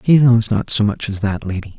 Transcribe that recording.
He knows not so much as that, lady.